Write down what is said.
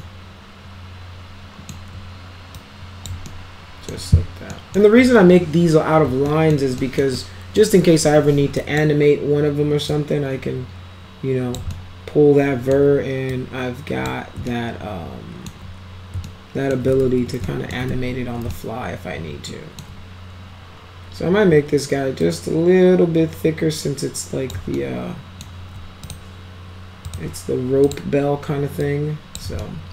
Just like that. And the reason I make these out of lines is because just in case I ever need to animate one of them or something, I can, you know, pull that ver and I've got that that ability to kind of animate it on the fly if I need to. So I might make this guy just a little bit thicker since it's like the rope bell kind of thing. So